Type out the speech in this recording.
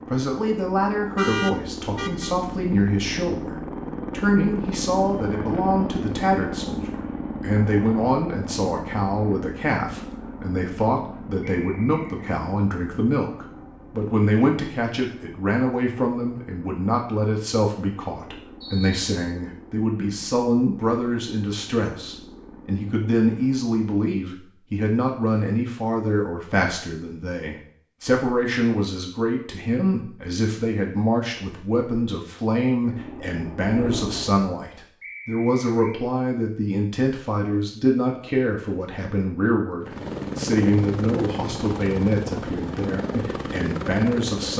Presently the latter heard a voice talking softly near his shoulder. Turning, he saw that it belonged to the tattered soldier. And they went on and saw a cow with a calf, and they thought that they would milk the cow and drink the milk. But when they went to catch it, it ran away from them and would not let itself be caught. And they sang they would be sullen brothers in distress, and he could then easily believe he had not run any farther or faster than they. Separation was as great to him as if they had marched with weapons of flame and banners of sunlight. There was a reply that the intent fighters did not care for what happened rearward, saving that no hostile bayonets appeared there, and banners of sunlight